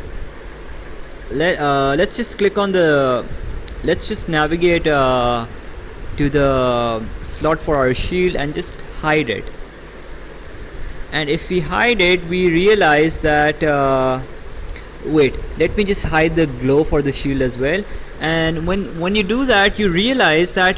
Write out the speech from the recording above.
let's just click on the, let's just navigate to the slot for our shield and just hide it. And if we hide it, we realize that wait, let me just hide the glow for the shield as well. And when you do that, you realize that